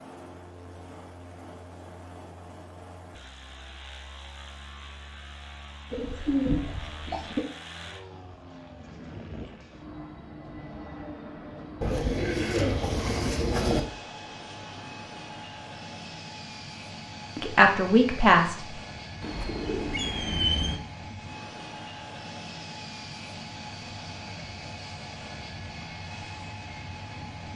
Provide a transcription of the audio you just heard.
After week passed,